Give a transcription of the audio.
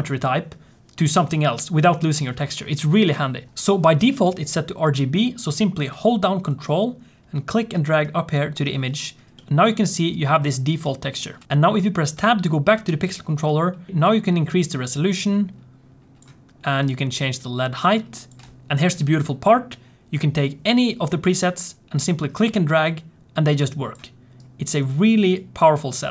type to something else without losing your texture. It's really handy. So by default, it's set to RGB. So simply hold down Control and click and drag up here to the image. And now you can see you have this default texture. And now if you press Tab to go back to the pixel controller, now you can increase the resolution and you can change the LED height. And here's the beautiful part. You can take any of the presets and simply click and drag and they just work. It's a really powerful setup.